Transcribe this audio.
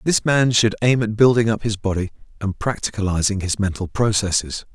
This man should aim at building up his body and practicalizing his mental processes.